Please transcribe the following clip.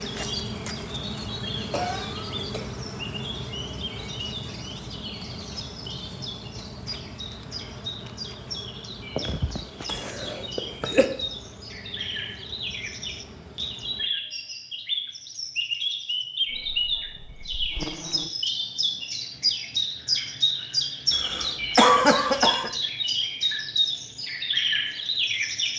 (no speech)